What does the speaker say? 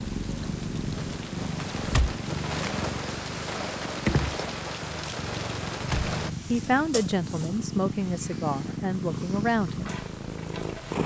He found a gentleman smoking a cigar and looking around him.